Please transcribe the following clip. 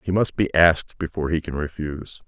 He must be asked before he can refuse.